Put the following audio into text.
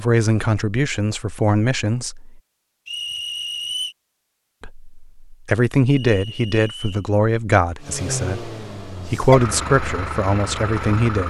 raising contributions for foreign missions. Everything he did for the glory of God, as he said. He quoted scripture for almost everything he did.